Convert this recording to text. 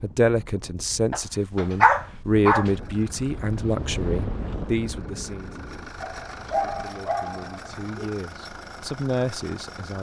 a delicate and sensitive woman, reared amid beauty and luxury. These were the scenes of nearly 2 years. Of nurses, as I